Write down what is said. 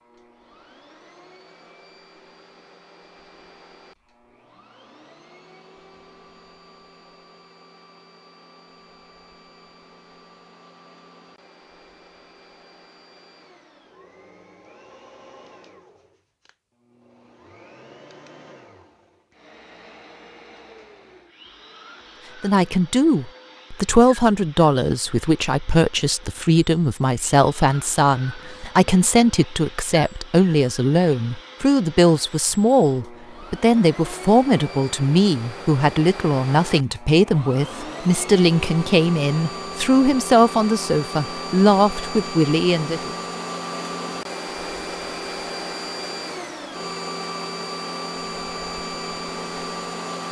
Then I can do. The $1,200 with which I purchased the freedom of myself and son, I consented to accept only as a loan. True, the bills were small, but then they were formidable to me, who had little or nothing to pay them with. Mr. Lincoln came in, threw himself on the sofa, laughed with Willie and little...